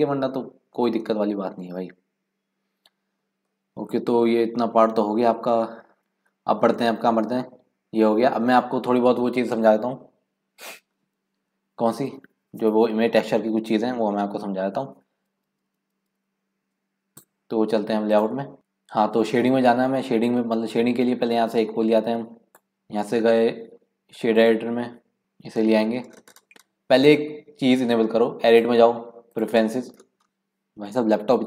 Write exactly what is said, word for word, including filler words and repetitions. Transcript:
वरना तो कोई दिक्कत वाली बात नहीं है भाई। ओके, तो ये इतना पार्ट तो हो गया आपका। अब पढ़ते हैं, अब क्या पढ़ते हैं, ये हो गया। अब मैं आपको थोड़ी बहुत वो चीज़ समझा देता हूँ। कौन सी? जो वो इमेज टेक्सचर की कुछ चीज़ें हैं वो मैं आपको समझा देता हूँ। तो चलते हैं हम लेआउट में। हाँ, तो शेडिंग में जाना है। मैं शेडिंग में मतलब शेडिंग के लिए पहले यहाँ से एक को ले आते हैं हम। यहाँ से गए शेड एडिटर में, इसे ले आएंगे। पहले एक चीज़ इनेबल करो, एडिट में जाओ, प्रेफरेंसेस। भाई साहब लैपटॉप